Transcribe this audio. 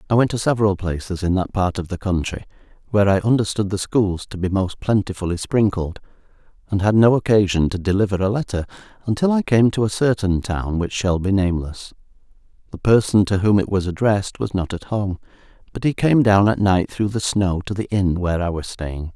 I went to several places in that part of the country, where I understood the schools to be most plentifully sprinkled, and had no occasion to deliver a letter until I came to a certain town which shall be nameless. The person to whom it was addressed was not at home, but he came down at night through the snow to the inn where I was staying.